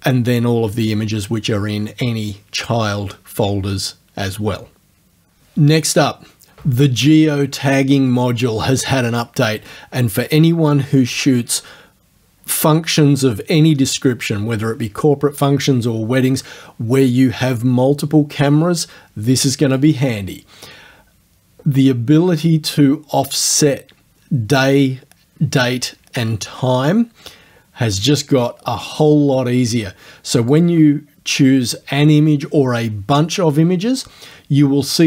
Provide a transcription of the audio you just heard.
and then all of the images which are in any child folders as well. Next up, the geotagging module has had an update, and for anyone who shoots functions of any description, whether it be corporate functions or weddings, where you have multiple cameras, this is going to be handy. The ability to offset day, date, and time has just got a whole lot easier. So when you choose an image or a bunch of images, you will see